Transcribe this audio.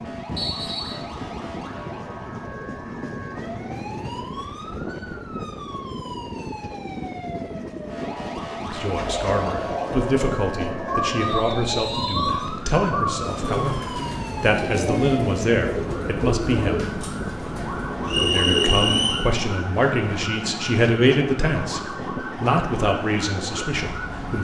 Joanne Skarmer, with difficulty, that she had brought herself to do that, telling herself, however, that as the linen was there, it must be him. When there had come a question of marking the sheets, she had evaded the task, not without raising suspicion.